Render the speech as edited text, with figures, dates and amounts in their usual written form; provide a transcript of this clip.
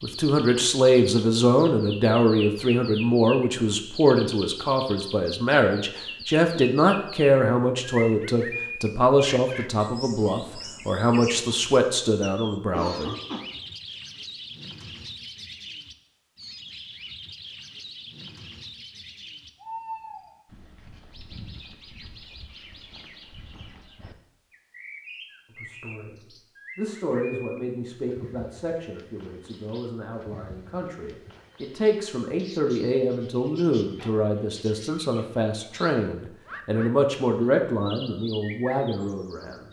With 200 slaves of his own and a dowry of 300 more, which was poured into his coffers by his marriage, Jeff did not care how much toil it took to polish off the top of a bluff, or how much the sweat stood out on the brow of him. This story is what made me speak of that section a few minutes ago as an outlying country. It takes from 8:30 a.m. until noon to ride this distance on a fast train, and in a much more direct line than the old wagon road ran.